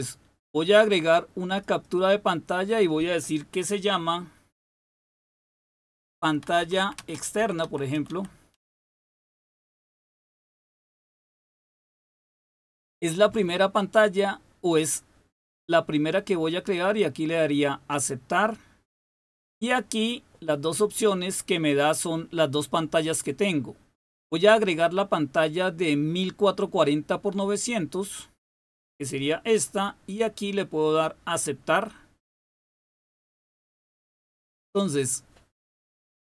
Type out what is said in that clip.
voy a agregar una captura de pantalla y voy a decir que se llama pantalla externa, por ejemplo. ¿Es la primera pantalla o es la primera que voy a crear? Y aquí le daría aceptar. Y aquí las dos opciones que me da son las dos pantallas que tengo. Voy a agregar la pantalla de 1440 x 900, que sería esta, y aquí le puedo dar aceptar. Entonces,